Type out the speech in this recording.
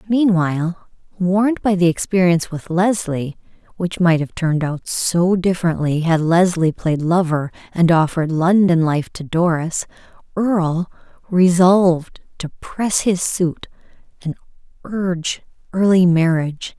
Meanwhile, warned by the experience with Leslie, which might have turned out so differently had Leslie played lover and offered London life to Doris, Earl resolved to press his suit and urge early marriage.